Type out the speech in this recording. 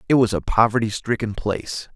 It was a poverty-stricken place,